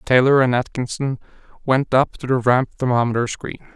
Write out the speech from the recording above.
Taylor and Atkinson went up to the ramp thermometer screen.